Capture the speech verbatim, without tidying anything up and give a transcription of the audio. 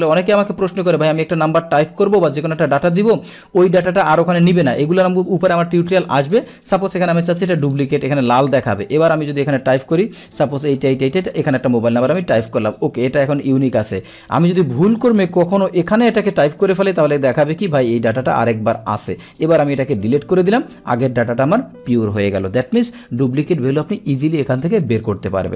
অনেকে আমাকে প্রশ্ন করে ভাই আমি একটা নাম্বার টাইপ করব বা যে কোনো একটা ডাটা দিব ওই ডাটাটা আর ওখানে নিবে না, এগুলোর উপরে আমার টিউটোরিয়াল আসবে। সাপোজ এখানে আমি চাচ্ছি এটা ডুপ্লিকেট, এখানে লাল দেখাবে। এবার আমি যদি এখানে টাইপ করি সাপোজ এইটা এইটা এইটা এখানে একটা মোবাইল নাম্বার আমি টাইপ করলাম, ওকে এটা এখন ইউনিক আছে। আমি যদি ভুল করে কখনো এখানে এটাকে টাইপ করে ফেলি তাহলে দেখাবে কি ভাই এই ডাটাটা আরেকবার আসে। এবার আমি এটাকে ডিলিট করে দিলাম, আগের ডাটাটা আমার পিওর হয়ে গেল। দ্যাট মিনস ডুপ্লিকেট ভ্যালু আপনি ইজিলি এখান থেকে বের করতে পারবেন।